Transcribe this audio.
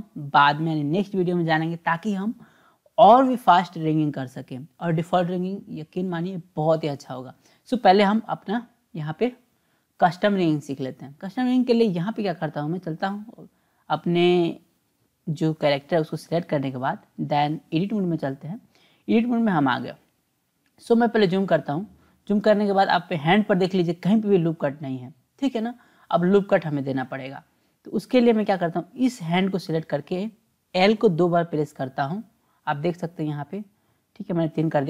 बाद में यानी नेक्स्ट वीडियो में जानेंगे, ताकि हम और भी फास्ट रिंगिंग कर सकें। और डिफ़ॉल्ट रिंगिंग यकीन मानिए बहुत ही अच्छा होगा। सो पहले हम अपना यहाँ पे कस्टम रिंगिंग सीख लेते हैं। कस्टम रिंगिंग के लिए यहाँ पे क्या करता हूँ, मैं चलता हूँ अपने जो कैरेक्टर है उसको सिलेक्ट करने के बाद देन एडिट मोड में चलते हैं। एडिट मोड में हम आ गए। सो मैं पहले जूम करता हूँ। जूम करने के बाद आप पे हैंड पर देख लीजिए कहीं पे भी लूप कट नहीं है, ठीक है ना। अब लूप कट हमें देना पड़ेगा, तो उसके लिए मैं क्या करता हूँ, इस हैंड को सिलेक्ट करके L को 2 बार प्रेस करता हूँ। आप देख सकते हैं यहाँ पे, ठीक है, मैंने 3 कर दिया।